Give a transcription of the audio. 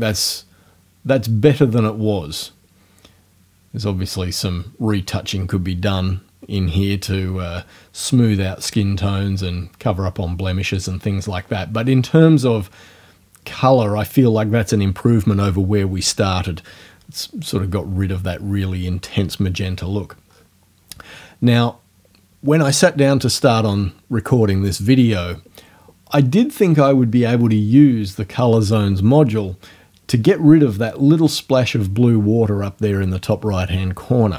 that's better than it was. There's obviously some retouching could be done in here to smooth out skin tones and cover up on blemishes and things like that. But in terms of colour, I feel like that's an improvement over where we started. It's sort of got rid of that really intense magenta look. Now, when I sat down to start on recording this video, I did think I would be able to use the Color Zones module to get rid of that little splash of blue water up there in the top right hand corner.